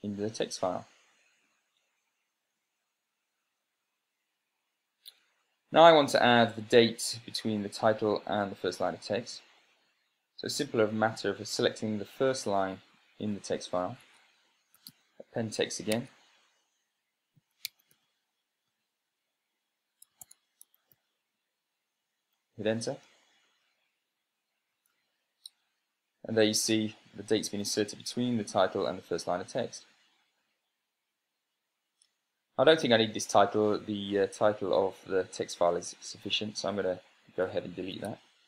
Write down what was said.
into the text file. Now I want to add the date between the title and the first line of text. So it's simply a matter of selecting the first line in the text file, append text again, hit enter, and there you see the date's been inserted between the title and the first line of text. I don't think I need this title. The title of the text file is sufficient, so I'm going to go ahead and delete that.